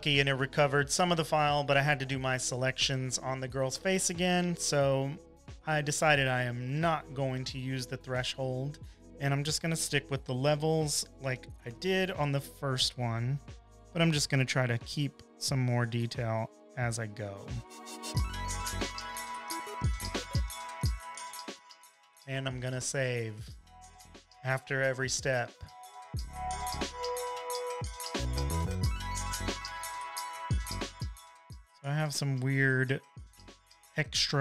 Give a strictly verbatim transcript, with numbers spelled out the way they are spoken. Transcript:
and it recovered some of the file, but I had to do my selections on the girl's face again. So I decided I am not going to use the threshold, and I'm just going to stick with the levels like I did on the first one, but I'm just going to try to keep some more detail as I go. And I'm going to save after every step. So I have some weird extra